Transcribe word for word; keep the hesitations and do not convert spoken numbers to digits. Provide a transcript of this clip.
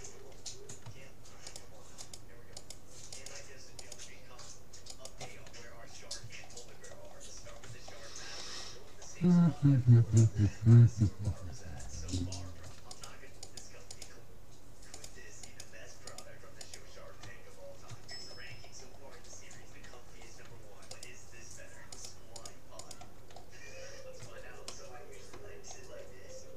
(no speech)